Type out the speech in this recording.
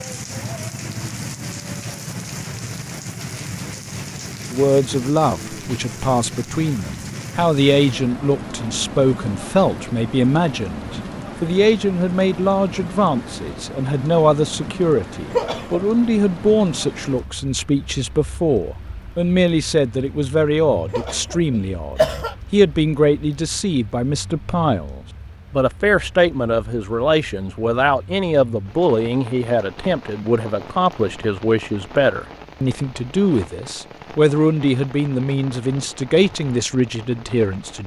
Words of love which had passed between them. How the agent looked and spoke and felt may be imagined, for the agent had made large advances and had no other security. But Undi had borne such looks and speeches before, and merely said that it was very odd, extremely odd. He had been greatly deceived by Mr. Piles. But a fair statement of his relations without any of the bullying he had attempted would have accomplished his wishes better. Anything to do with this, whether Undi had been the means of instigating this rigid adherence to